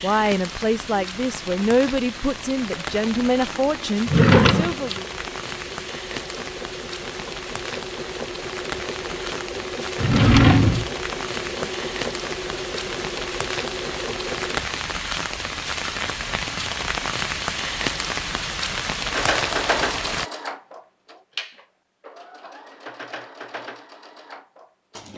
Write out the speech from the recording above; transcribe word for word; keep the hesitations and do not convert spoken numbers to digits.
Why, in a place like this where nobody puts in but gentlemen of fortune, silver...